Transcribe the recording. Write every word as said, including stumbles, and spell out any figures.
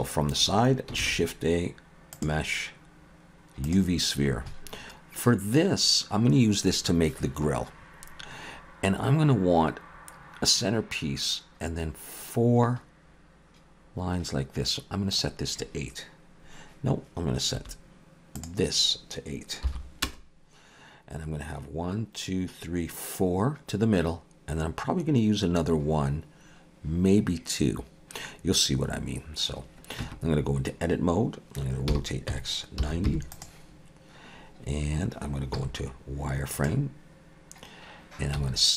from the side, Shift A, Mesh, U V Sphere. For this, I'm going to use this to make the grill. And I'm going to want a centerpiece and then four lines like this. I'm going to set this to eight. No, I'm going to set this to eight. And I'm going to have one, two, three, four to the middle. And then I'm probably going to use another one, maybe two. You'll see what I mean. So I'm going to go into edit mode. I'm going to rotate X ninety. And I'm going to go into wireframe. And I'm going to